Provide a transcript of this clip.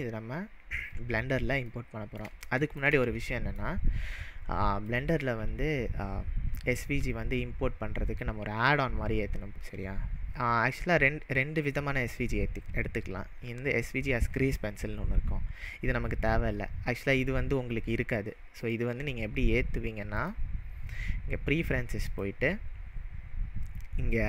இது நம்ம பிளெண்டரில் இம்போர்ட் பண்ண போகிறோம். அதுக்கு முன்னாடி ஒரு விஷயம் என்னென்னா, பிளெண்டரில் வந்து எஸ்விஜி வந்து இம்போர்ட் பண்ணுறதுக்கு நம்ம ஒரு ஆட் ஆன் மாதிரி ஏற்றணும். சரியா? ஆக்சுவலாக ரெண்டு விதமான எஸ்விஜி எடுத்துக்கலாம். இந்த எஸ்விஜி அஸ் க்ரீஸ் பென்சில்னு ஒன்று இருக்கும். இது நமக்கு தேவையில்லை. ஆக்சுவலாக இது வந்து உங்களுக்கு இருக்காது. ஸோ இது வந்து நீங்கள் எப்படி ஏற்றுவீங்கன்னா, இங்கே ப்ரீஃபரன்சஸ் போயிட்டு இங்கே